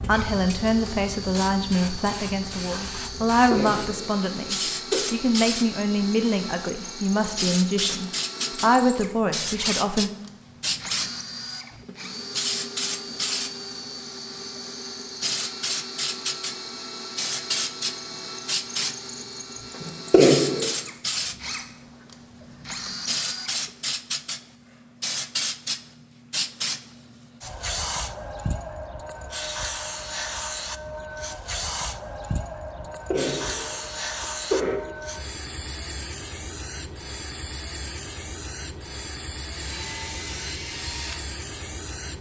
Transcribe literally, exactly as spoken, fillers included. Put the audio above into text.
Aunt Helen turned the face of the large mirror flat against the wall. Elijah remarked despondently, "You can make me only middling ugly. You must be a magician." I, with a voice which had often